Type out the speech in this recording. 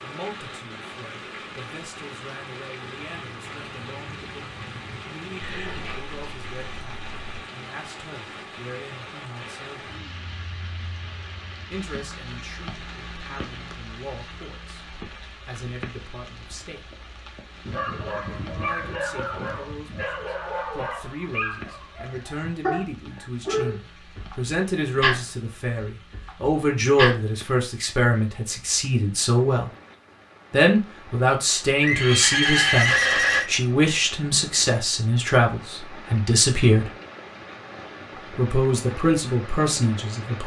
Multitude fled. The Vestals ran away, and Rhiannon was left alone with the bookman. He immediately pulled off his red cap and asked her wherein he might serve him. Interest and intrigue were paramount in the law courts, as in every department of state. Michael saved all the rose bushes, plucked 3 roses, and returned immediately to his chamber. Presented his roses to the fairy, overjoyed that his first experiment had succeeded so well. Then, without staying to receive his thanks, she wished him success in his travels, and disappeared. Repose the principal personages of the